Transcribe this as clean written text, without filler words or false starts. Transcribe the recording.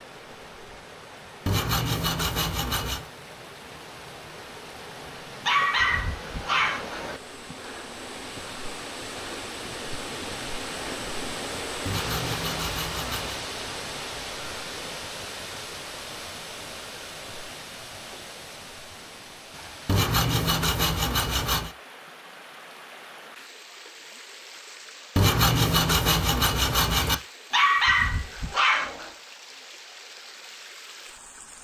(no speech)